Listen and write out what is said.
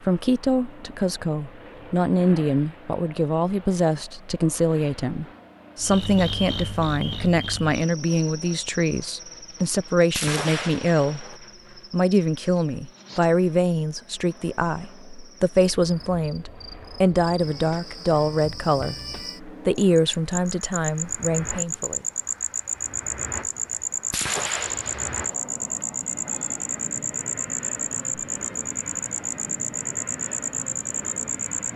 From Quito to Cuzco, not an Indian, but would give all he possessed to conciliate him. Something I can't define connects my inner being with these trees, and separation would make me ill, might even kill me. Fiery veins streaked the eye. The face was inflamed, and dyed of a dark, dull red color. The ears from time to time rang painfully.